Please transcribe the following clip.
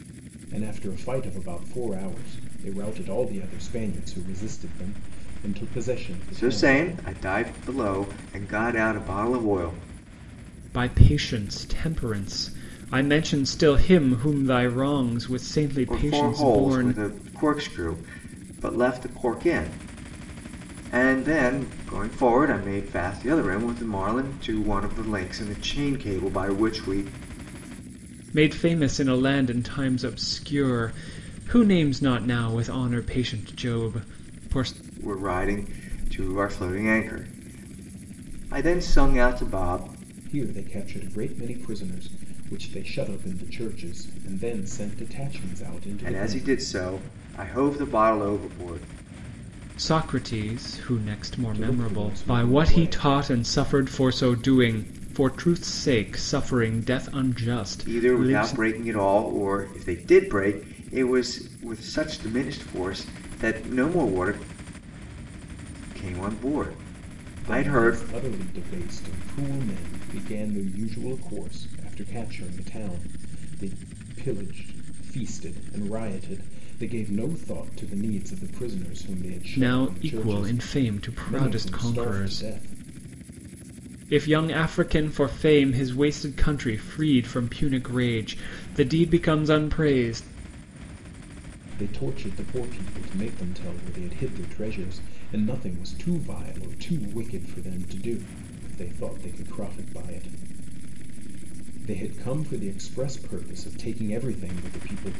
and after a fight of about 4 hours, they routed all the other Spaniards who resisted them and took possession of the town. So saying, I dived below and got out a bottle of oil. By patience, temperance, I mention still him whom thy wrongs with saintly patience 4 holes borne. With a corkscrew, but left the cork in. And then, going forward, I made fast the other end with the marlin to one of the links in the chain cable by which we... Made famous in a land in times obscure, who names not now with honour patient Job? We're riding to our floating anchor. I then sung out to Bob. Here they captured a great many prisoners, which they shut up in the churches, and then sent detachments out into the... And as he did so, I hove the bottle overboard. Socrates, who next more memorable, by what he taught and suffered for so doing, for truth's sake, suffering death unjust, either without breaking at all, or, if they did break, it was with such diminished force that no more water came on board. I'd heard... utterly debased and cruel men began their usual course after capturing the town. They pillaged, feasted, and rioted. They gave no thought to the needs of the prisoners whom they had shot now in equal churches, in fame to proudest conquerors. If young African for fame his wasted country freed from Punic rage, the deed becomes unpraised. They tortured the poor people to make them tell where they had hid their treasures, and nothing was too vile or too wicked for them to do, if they thought they could profit by it. They had come for the express purpose of taking everything that the people